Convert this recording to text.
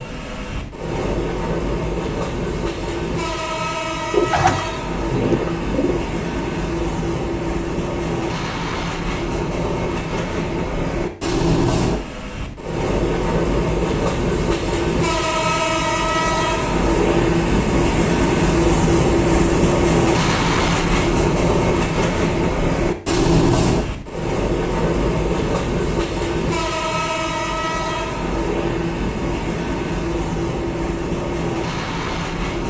(no speech)